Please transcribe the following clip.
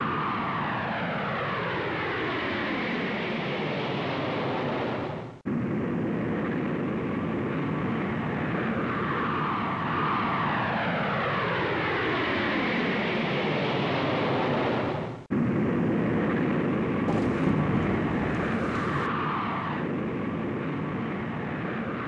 (no speech)